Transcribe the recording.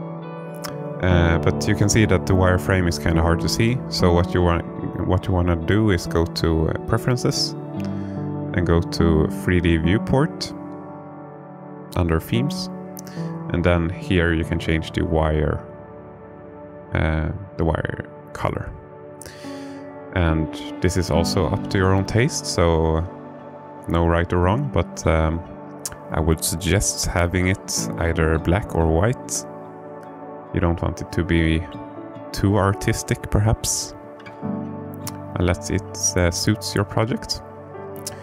But you can see that the wireframe is kind of hard to see. So what you want to do is go to Preferences and go to 3D Viewport under Themes, and then here you can change the wire color. And this is also up to your own taste, so no right or wrong, but I would suggest having it either black or white. You don't want it to be too artistic, perhaps, unless it suits your project.